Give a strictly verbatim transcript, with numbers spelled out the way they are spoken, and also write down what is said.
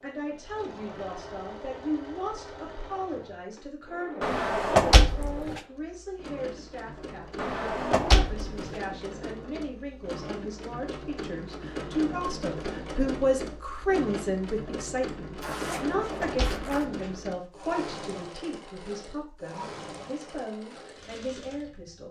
And I tell you, Vostok, that you must apologize to the Colonel. The grizzly-haired staff captain had enormous moustaches and many wrinkles on his large features to Vostok, who was crimson with excitement, not forget to arm himself quite to the teeth with his pump gun, his bow, and his air pistol.